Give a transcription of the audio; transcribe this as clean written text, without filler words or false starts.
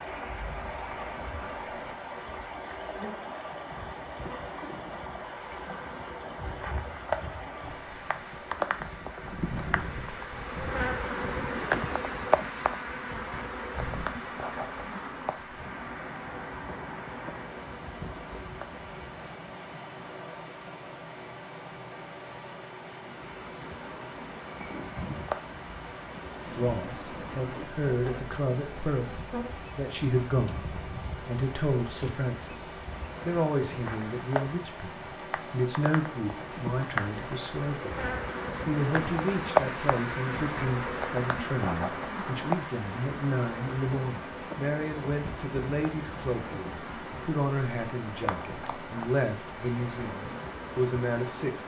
Ross had heard at the club at Perth that she had gone, and had told Sir Francis, "They're always hinting that we are rich people, and it's no good my trying to persuade them. We will have to reach that place on the 15th by the train, which leaves London at 9 in the morning." Marion went to the ladies' cloakroom, put on her hat and jacket, and left the museum. It was a man of 6